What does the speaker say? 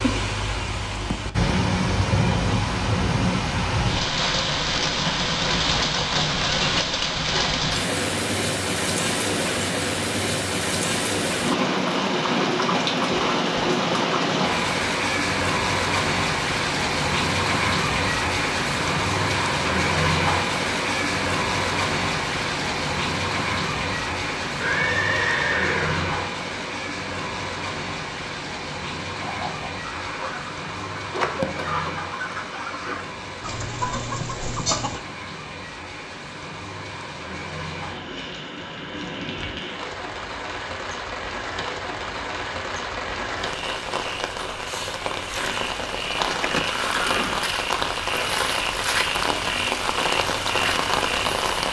(no speech)